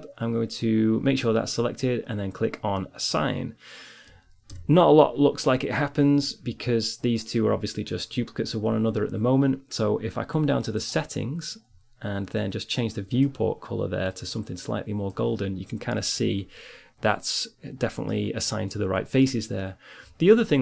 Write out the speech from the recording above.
I'm going to make sure that's selected and then click on Assign. Not a lot looks like it happens because these two are obviously just duplicates of one another at the moment. So if I come down to the settings and then just change the viewport color there to something slightly more golden, you can kind of see that's definitely assigned to the right faces there. The other thing